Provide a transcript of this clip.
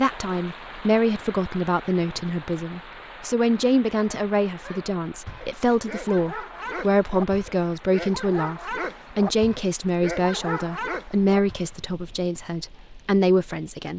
That time, Mary had forgotten about the note in her bosom, so when Jane began to array her for the dance, it fell to the floor, whereupon both girls broke into a laugh, and Jane kissed Mary's bare shoulder, and Mary kissed the top of Jane's head, and they were friends again.